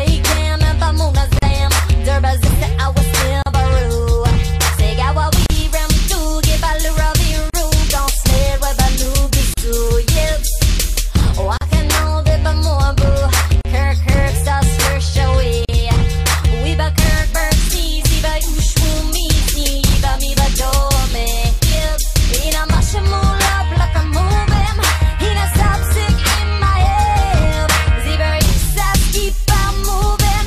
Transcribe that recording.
(no speech)